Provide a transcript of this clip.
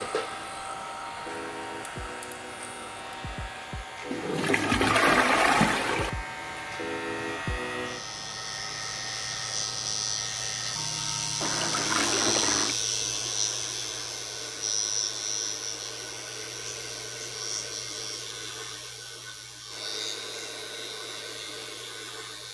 (no speech)